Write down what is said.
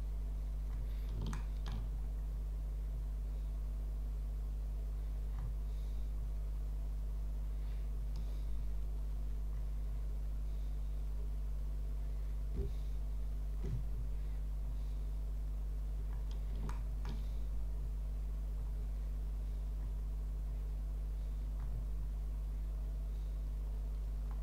(no speech)